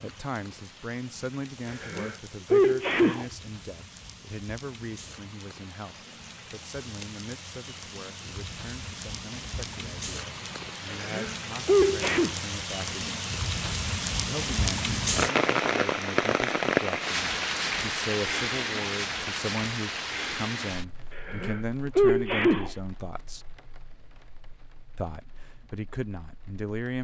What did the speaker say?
At times, his brain suddenly began to work with a vigor, clearness, and depth it had never reached when he was in health. But suddenly, in the midst of its work, it would turn to some unexpected idea, and he had not the strength to bring it back again. I hope, imagine, as himself was in the deepest reflections, to say a civil word to someone who comes in, and can then return again to his own thought. But he could not. In delirium